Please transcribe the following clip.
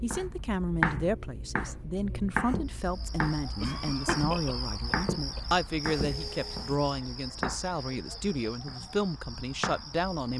He sent the cameramen to their places, then confronted Phelps and Manton and the scenario writer once more. I figure that he kept drawing against his salary at the studio until the film company shut down on him.